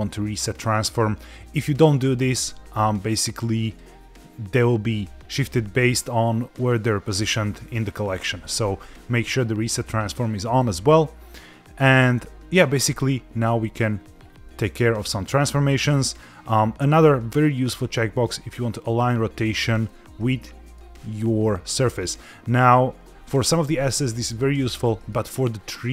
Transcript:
want to reset transform. If you don't do this, basically they will be shifted based on where they're positioned in the collection. So make sure the reset transform is on as well. And yeah, basically now we can take care of some transformations. Another very useful checkbox if you want to align rotation with your surface. Now, for some of the assets this is very useful, but for the tree